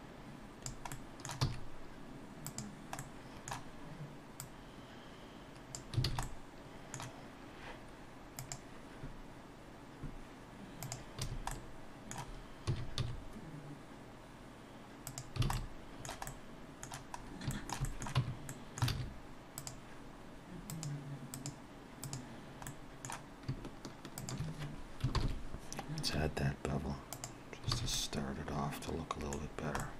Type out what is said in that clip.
Let's add that bevel just to start it off to look a little bit better.